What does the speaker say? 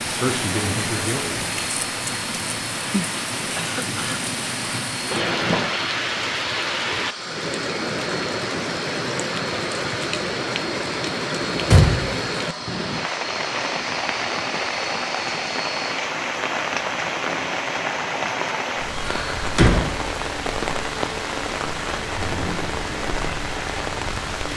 First, you didn't think you're guilty.